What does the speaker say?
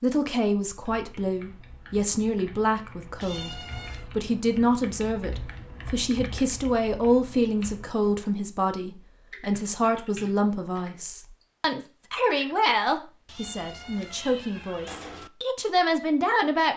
Little Kay was quite blue, yes, nearly black with cold, but he did not observe it, for she had kissed away all feelings of cold from his body, and his heart was a lump of ice. "Very well," he said, in a choking voice. "Each of them has been down about